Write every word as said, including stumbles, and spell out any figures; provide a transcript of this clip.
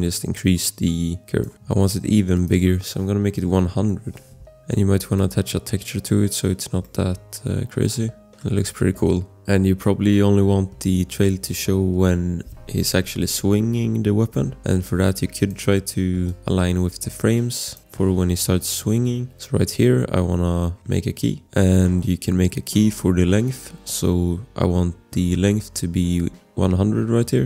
Just increase the curve. I want it even bigger, so I'm gonna make it one hundred. And you might want to attach a texture to it so it's not that uh, crazy. It looks pretty cool. And you probably only want the trail to show when he's actually swinging the weapon. And for that you could try to align with the frames for when he starts swinging. So right here I want to make a key. And you can make a key for the length. So I want the length to be one hundred right here.